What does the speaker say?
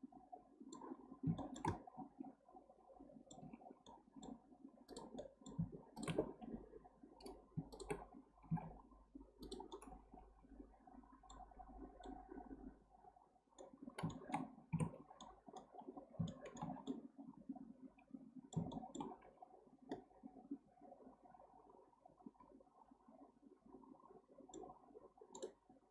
(no speech)